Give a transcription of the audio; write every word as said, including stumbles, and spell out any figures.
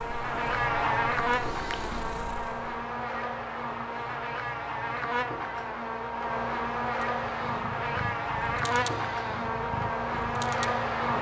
(no speech)